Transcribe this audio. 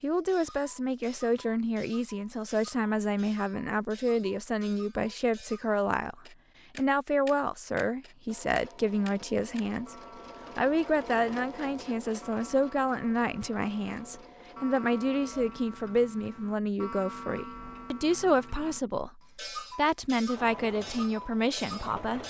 He will do his best to make your sojourn here easy until such time as I may have an opportunity of sending you by ship to Carlisle. And now farewell, sir," he said, giving Archie his hand. "I regret that an unkind chance has thrown so gallant a knight into my hands, and that my duty to the king forbids me from letting you go free." "I should do so if possible. That meant if I could obtain your permission, papa."